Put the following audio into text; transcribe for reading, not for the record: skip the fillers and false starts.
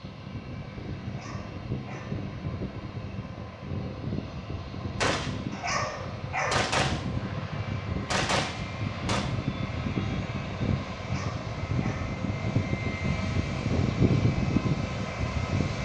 (no speech)